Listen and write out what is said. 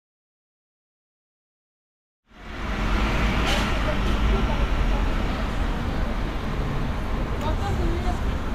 (no speech)